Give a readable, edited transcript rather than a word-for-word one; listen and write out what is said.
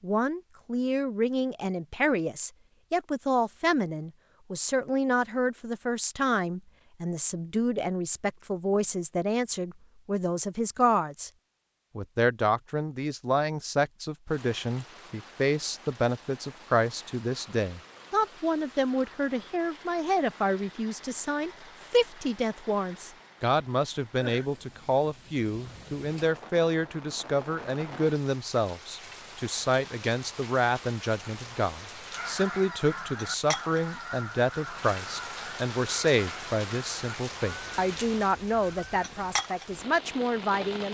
One, clear, ringing, and imperious, yet withal feminine, was certainly not heard for the first time, and the subdued and respectful voices that answered were those of his guards. With their doctrine, these lying sects of perdition deface the benefits of Christ to this day. Not one of them would hurt a hair of my head if I refused to sign 50 death warrants. God must have been able to call a few who, in their failure to discover any good in themselves, to cite against the wrath and judgment of God, simply took to the suffering and death of Christ and were saved by this simple faith. I do not know that prospect is much more inviting than